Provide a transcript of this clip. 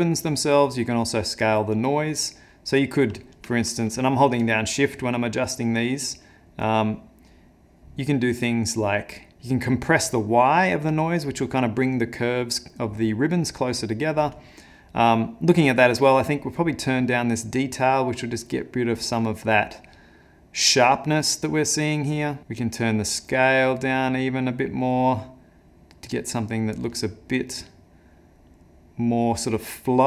themselves. You can also scale the noise. So you could, for instance, and I'm holding down Shift when I'm adjusting these, you can do things like you can compress the Y of the noise, which will kind of bring the curves of the ribbons closer together. Looking at that as well, I think we'll probably turn down this detail, which will just get rid of some of that sharpness that we're seeing here. We can turn the scale down even a bit more to get something that looks a bit more sort of flow.